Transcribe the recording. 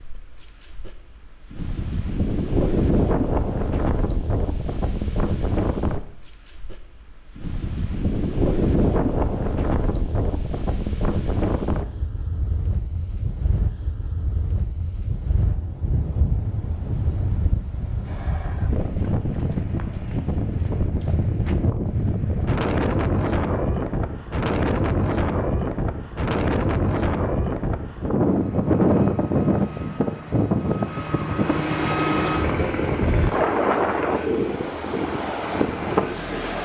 (no speech)